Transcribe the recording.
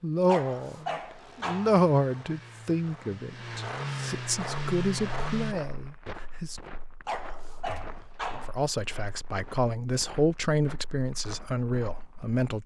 Lord, to think of it. It's as good as a play. For all such facts, by calling this whole train of experiences unreal, a mental